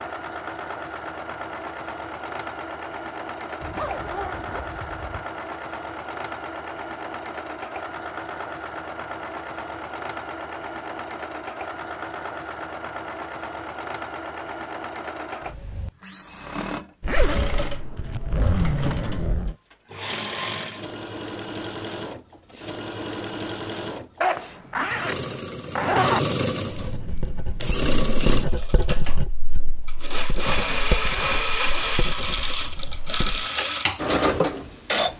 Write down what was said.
(no speech)